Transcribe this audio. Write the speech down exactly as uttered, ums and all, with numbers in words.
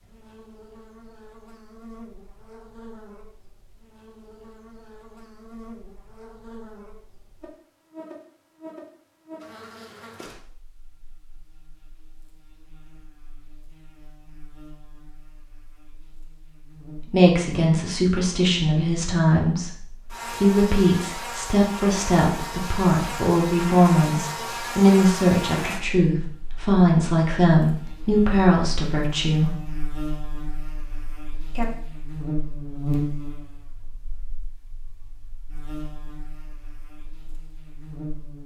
Makes against the superstition of his times. He repeats, step for step, the part of old reformers, and in the search after truth, finds, like them, new perils to virtue. Yep.